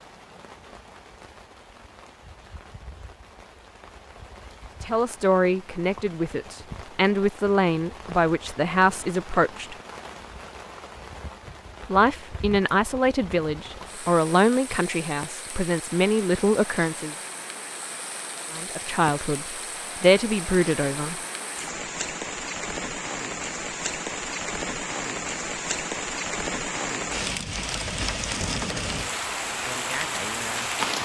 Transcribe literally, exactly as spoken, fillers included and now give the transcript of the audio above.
Tell a story connected with it, and with the lane by which the house is approached. Life in an isolated village or a lonely country house presents many little occurrences of childhood, there to be brooded over.